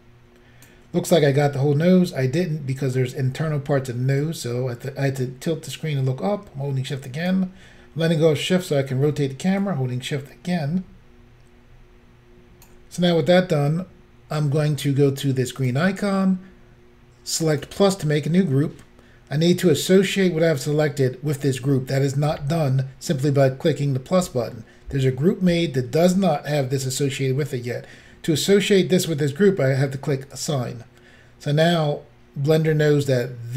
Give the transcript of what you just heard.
Looks like I got the whole nose. I didn't because there's internal parts of the nose, so I had to tilt the screen and look up. I'm holding shift again. Letting go of shift so I can rotate the camera, holding shift again. So now with that done, I'm going to go to this green icon, select plus to make a new group. I need to associate what I've selected with this group. That is not done simply by clicking the plus button. There's a group made that does not have this associated with it yet. To associate this with this group, I have to click assign. So now Blender knows that